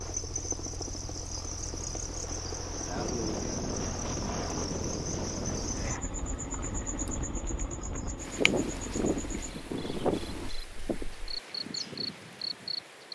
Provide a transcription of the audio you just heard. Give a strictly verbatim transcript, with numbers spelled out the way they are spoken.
(no speech)